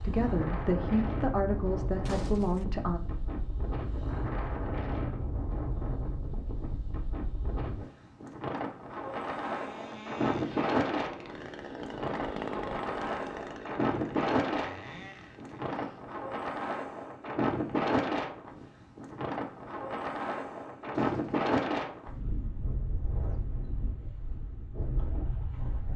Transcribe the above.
Together, they heaped the articles that had belonged to us.